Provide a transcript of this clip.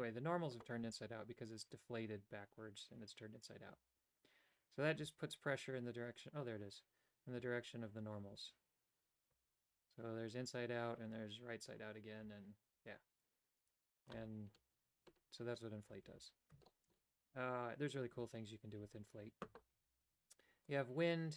Anyway, the normals have turned inside out because it's deflated backwards and it's turned inside out. So that just puts pressure in the direction, oh, there it is, in the direction of the normals. So there's inside out and there's right side out again, and yeah. And so that's what inflate does. There's really cool things you can do with inflate. You have wind,